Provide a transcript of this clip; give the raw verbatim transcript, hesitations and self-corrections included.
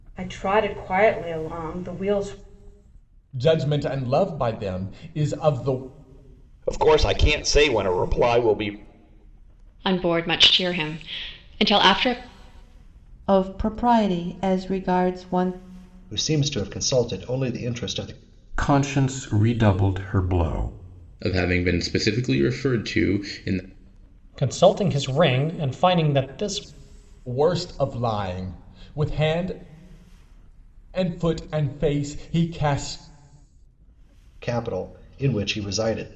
I trotted quietly along, the wheels. Judgment and love by them is of the... Of course, I can't say when a reply will be... On board much cheer him, until after... Of propriety as regards one... Who seems to have consulted only the interest of the... Conscience redoubled her blow. Of having been specifically referred to in... The... Consulting his ring and finding that this... Worst of lying, with hand and foot and face he cast... Capital in which he resided.